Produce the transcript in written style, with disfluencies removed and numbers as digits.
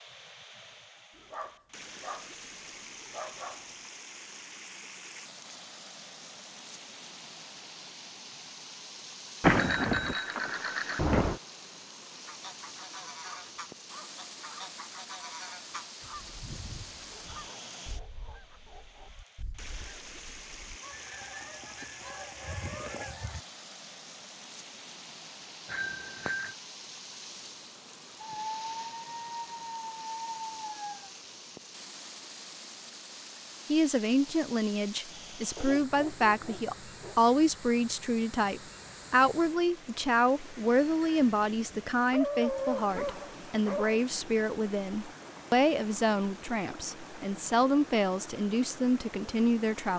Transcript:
He is of ancient lineage is proved by the fact that he always breeds true to type. Outwardly, the Chow worthily embodies the kind, faithful heart and the brave spirit within, a way of his own with tramps, and seldom fails to induce them to continue their travels.